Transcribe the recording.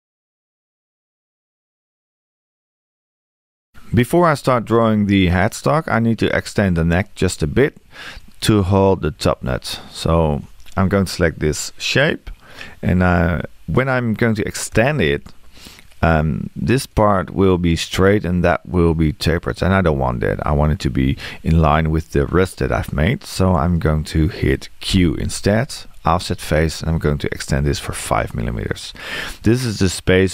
Before I start drawing the headstock, I need to extend the neck just a bit to hold the top nut. So I'm going to select this shape, and when I'm going to extend it, this part will be straight and that will be tapered, and I don't want that. I want it to be in line with the rest that I've made. So I'm going to hit Q instead, offset face, and I'm going to extend this for 5 millimeters. This is the space